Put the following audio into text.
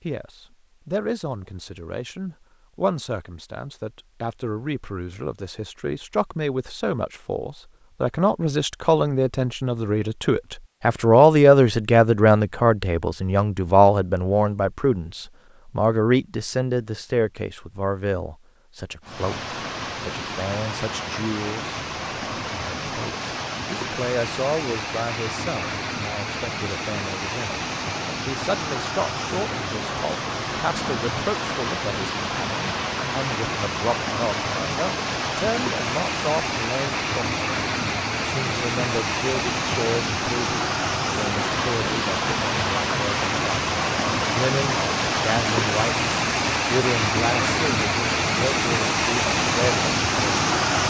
P.S. There is on consideration one circumstance that, after a reperusal of this history, struck me with so much force that I cannot resist calling the attention of the reader to it. After all the others had gathered round the card tables and young Duval had been warned by Prudence, Marguerite descended the staircase with Varville. Such a cloak, such a fan, such jewels. This play I saw was by his son, and I expected a family reunion. He suddenly stopped short in his talk, cast a reproachful look at his companion, and with an abrupt nod to Martha, turned and marched off alone to Cromwell. I soon remembered gilded chairs and tables, furnished hurriedly by picking and whitewashing staff, linen on dazzling whiteness, glittering glass silver dishes, red gold teeth, and red linen plates.